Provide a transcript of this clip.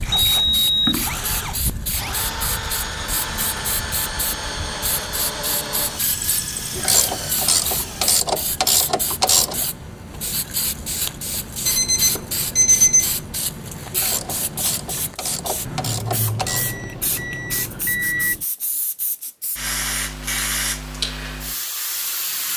(no speech)